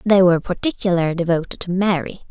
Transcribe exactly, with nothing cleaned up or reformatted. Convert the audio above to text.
They were particularly devoted to Mary,